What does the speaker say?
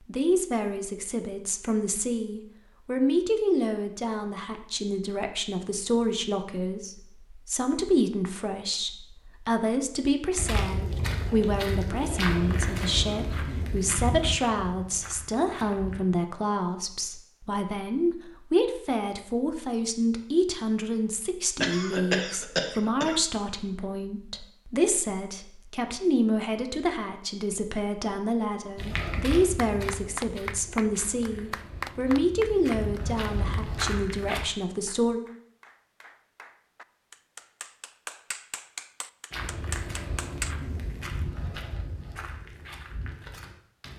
These various exhibits from the sea were immediately lowered down the hatch in the direction of the storage lockers, some to be eaten fresh, others to be preserved. We were in the presence of a ship whose severed shrouds still hung from their clasps. By then, we had fared 4,860 leagues from our starting point. This said, Captain Nemo headed to the hatch and disappeared down the ladder. These various exhibits from the sea were immediately lowered down the hatch in the direction of the storage.